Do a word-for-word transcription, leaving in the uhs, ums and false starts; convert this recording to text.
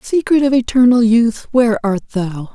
Secret of eternal youth, where art thou?